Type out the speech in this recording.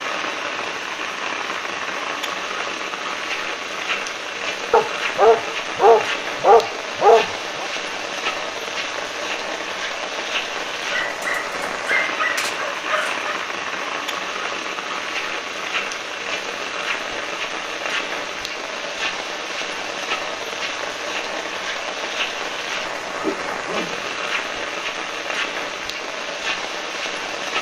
(no speech)